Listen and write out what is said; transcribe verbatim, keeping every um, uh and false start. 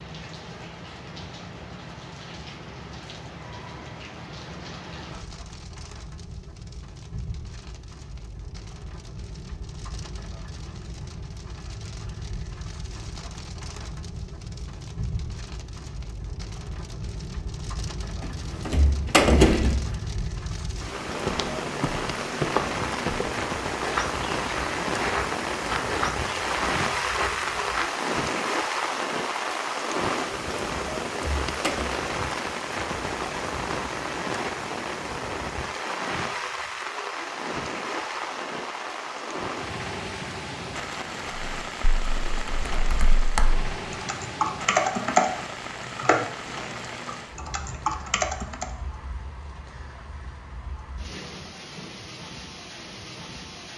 (no speech)